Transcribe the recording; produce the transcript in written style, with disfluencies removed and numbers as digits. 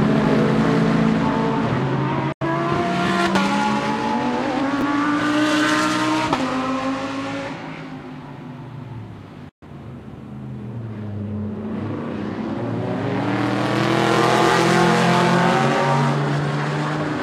(no speech)